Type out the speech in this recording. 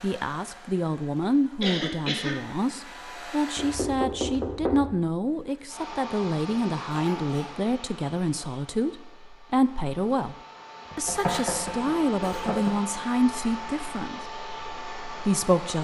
He asked the old woman who the dancer was, but she said she did not know, except that the lady and the hind lived there together in solitude and paid her well. There's such a style about having one's hind feet different. He spoke just